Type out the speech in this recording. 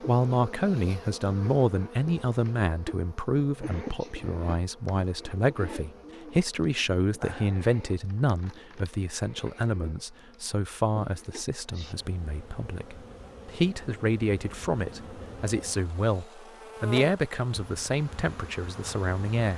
While Marconi has done more than any other man to improve and popularise wireless telegraphy, history shows that he invented none of the essential elements so far as the system has been made public. Heat has radiated from it, as it soon will, and the air becomes of the same temperature as the surrounding air.